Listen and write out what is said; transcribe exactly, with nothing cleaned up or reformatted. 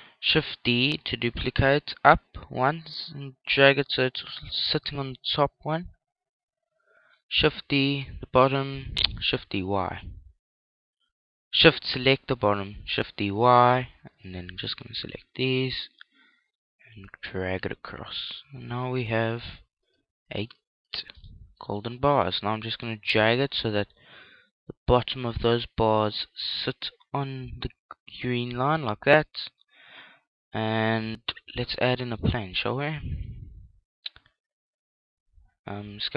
Shift D to duplicate up once and drag it so it's sitting on the top one. Shift D, the bottom, Shift D Y. Shift select the bottom, Shift D Y, and then I'm just going to select these and drag it across. And now we have eight golden bars. Now I'm just going to drag it so that the bottom of those bars sit on the green line like that. And let's add in a plane, shall we? Um,